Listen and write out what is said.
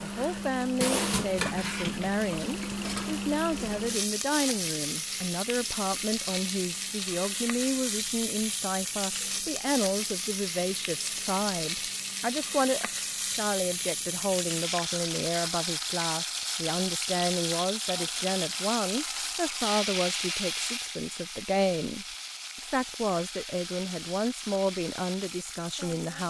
The whole family, save absent Marion, is now gathered in the dining room, another apartment on whose physiognomy were written in cipher the annals of the vivacious tribe. I just wanted... Charlie objected, holding the bottle in the air above his glass. The understanding was that if Janet won, her father was to take 6pence of the game. The fact was that Edwin had once more been under discussion in the house.